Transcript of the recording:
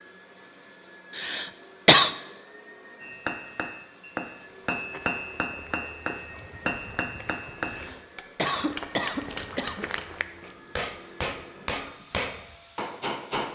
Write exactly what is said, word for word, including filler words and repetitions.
(no speech)